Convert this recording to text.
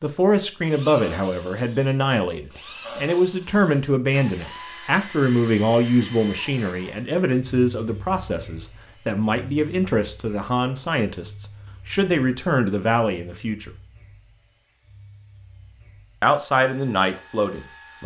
The forest screen above it, however, had been annihilated, and it was determined to abandon it, after removing all usable machinery and evidences of the processes that might be of interest to the Han scientists should they return to the valley in the future. Outside in the night floated,